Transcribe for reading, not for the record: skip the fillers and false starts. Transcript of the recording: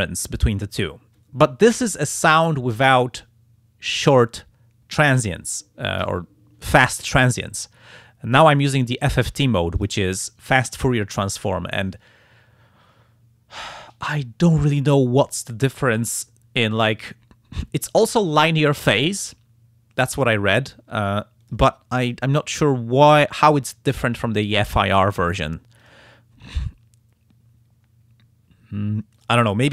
between the two. But this is a sound without short transients or fast transients. And now I'm using the FFT mode, which is fast Fourier transform, and I don't really know what's the difference in, like, it's also linear phase. That's what I read, but I'm not sure how it's different from the FIR version. I don't know, maybe